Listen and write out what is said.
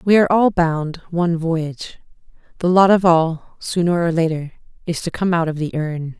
We are all bound one voyage. The lot of all, sooner or later, is to come out of the urn.